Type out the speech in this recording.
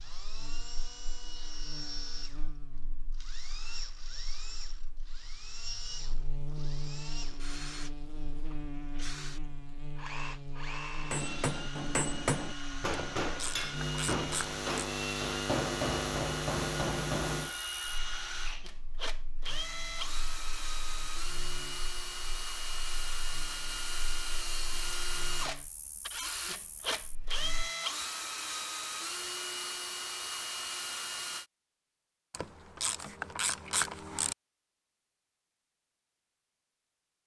(no speech)